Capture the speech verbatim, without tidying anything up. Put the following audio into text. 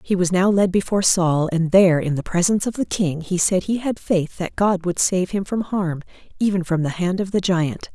He was now led before Saul, and there, in the presence of the king, he said he had faith that God would save him from harm, even from the hand of the giant.